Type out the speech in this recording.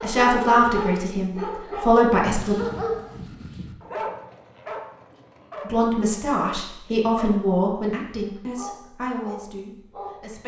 A shout of laughter greeted him, followed by blonde moustache he often wore when acting, as I always do,